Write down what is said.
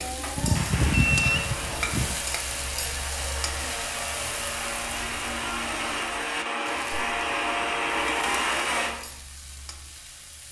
(no speech)